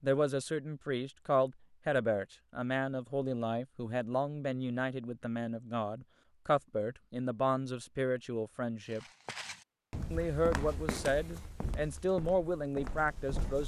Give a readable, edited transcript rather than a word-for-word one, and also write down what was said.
There was a certain priest called Herebert, a man of holy life, who had long been united with the man of God, Cuthbert, in the bonds of spiritual friendship. He heard what was said, and still more willingly practiced those